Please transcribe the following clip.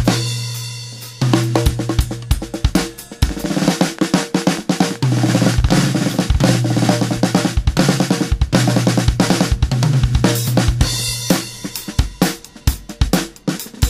(no speech)